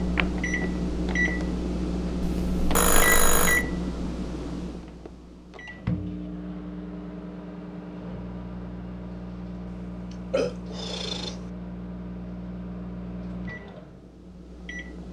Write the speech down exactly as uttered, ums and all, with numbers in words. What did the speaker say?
(no speech)